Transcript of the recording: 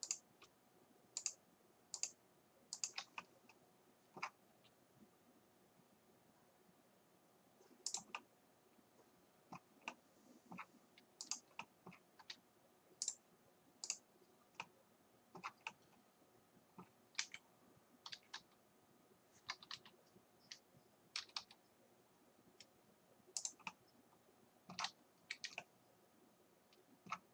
(no speech)